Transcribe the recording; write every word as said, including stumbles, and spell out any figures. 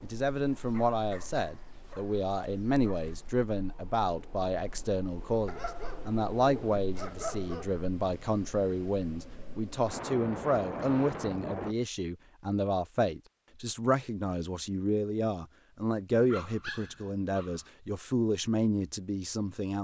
It is evident from what I have said that we are in many ways driven about by external causes, and that like waves of the sea driven by contrary winds, we toss to and fro, unwitting of the issue and of our fate. Just recognize what you really are, and let go your hypocritical endeavors, your foolish mania to be something else.